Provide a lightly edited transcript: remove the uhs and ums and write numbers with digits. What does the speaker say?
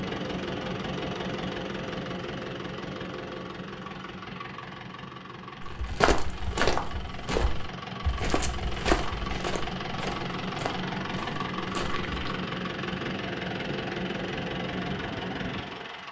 (no speech)